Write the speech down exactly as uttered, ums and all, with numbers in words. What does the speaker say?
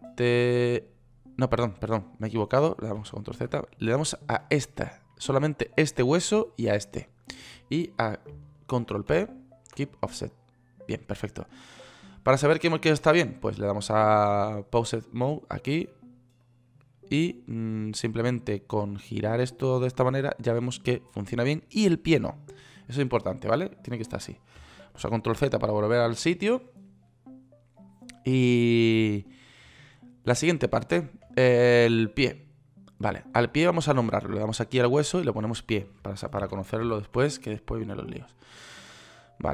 No, perdón, perdón, me he equivocado. Le damos a control Z. Le damos a esta, solamente este hueso y a este. Y a control P, keep offset. Bien, perfecto. Para saber que que está bien, pues le damos a pause mode aquí. Y mmm, simplemente con girar esto de esta manera ya vemos que funciona bien. Y el pie no. Eso es importante, ¿vale? Tiene que estar así. Vamos a control Z para volver al sitio. Y la siguiente parte, el pie. Vale, al pie vamos a nombrarlo. Le damos aquí al hueso y le ponemos pie para, para conocerlo después, que después vienen los líos.